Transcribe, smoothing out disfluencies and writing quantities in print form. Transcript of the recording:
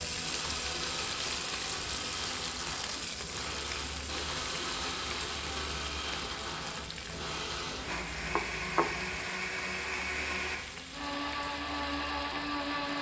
(no speech)